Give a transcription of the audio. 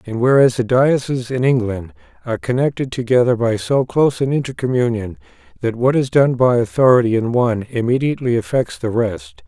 And whereas the dioceses in England are connected together by so close an intercommunion that what is done by authority in one immediately affects the rest,